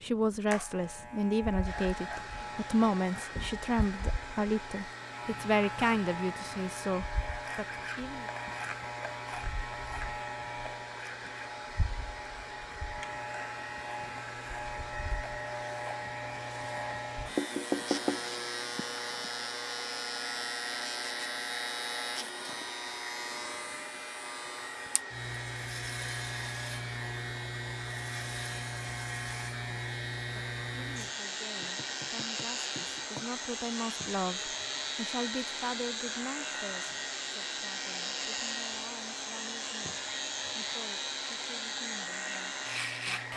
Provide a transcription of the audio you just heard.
She was restless and even agitated. At moments, she trembled a little. It's very kind of you to say so, but is not what I most love. I shall bid Father good night first, said Catherine, putting her arms round his neck, and thought she should resume them.